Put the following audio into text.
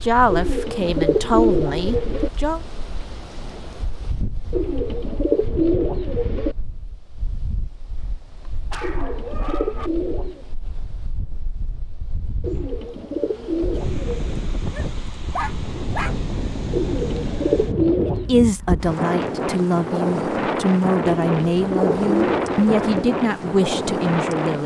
Jarlath came and told me. Is a delight to love you, to know that I may love you, and yet he did not wish to injure Lily.